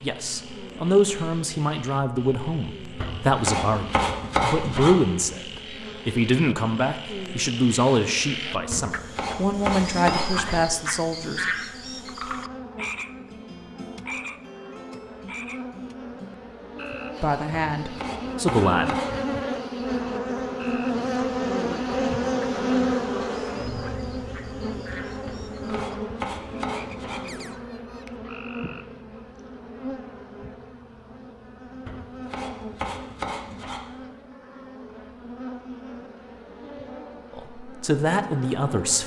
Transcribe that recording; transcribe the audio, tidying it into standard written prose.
Yes, on those terms he might drive the wood home. That was a bargain. But Bruin said, if he didn't come back, he should lose all his sheep by summer. One woman tried to push past the soldiers. By the hand. So the lad. To that and the others